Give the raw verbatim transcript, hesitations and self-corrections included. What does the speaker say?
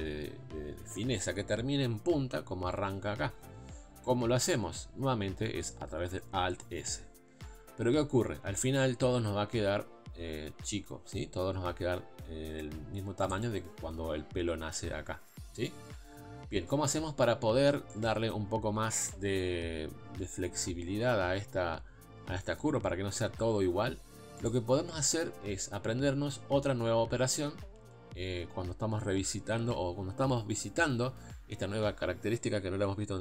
de, de, de fineza que termine en punta como arranca acá. ¿Cómo lo hacemos? Nuevamente es a través de Alt S. Pero ¿qué ocurre? Al final todo nos va a quedar eh, chico, ¿sí? Todo nos va a quedar eh, el mismo tamaño de cuando el pelo nace acá, ¿sí? Bien, ¿cómo hacemos para poder darle un poco más de, de flexibilidad a esta, a esta curva para que no sea todo igual? Lo que podemos hacer es aprendernos otra nueva operación eh, cuando estamos revisitando o cuando estamos visitando esta nueva característica que no la hemos visto